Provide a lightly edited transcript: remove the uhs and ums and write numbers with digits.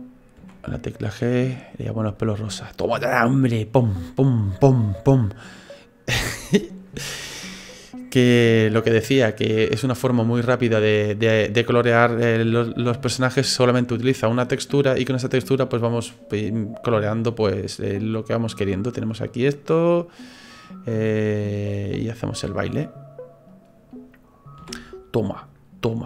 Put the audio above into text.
A la tecla G le llamo los pelos rosas. ¡Toma, hombre! ¡Pum, pum, pum, pum! Que lo que decía, que es una forma muy rápida de colorear los personajes. Solamente utiliza una textura y con esa textura pues vamos coloreando pues lo que vamos queriendo. Tenemos aquí esto y hacemos el baile. Toma, toma.